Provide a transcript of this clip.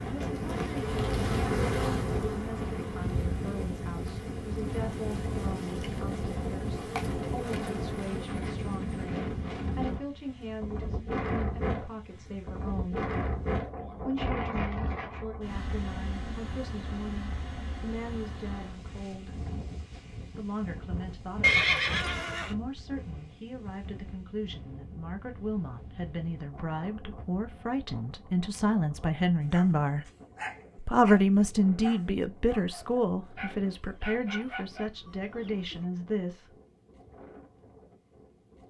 Hand would disappear in every pocket save her own. When she returned, shortly after 9, on Christmas morning, the man was dead and cold. The longer Clement thought of it, the more certainly he arrived at the conclusion that Margaret Wilmot had been either bribed or frightened into silence by Henry Dunbar. Poverty must indeed be a bitter school, if it has prepared you for such degradation as this.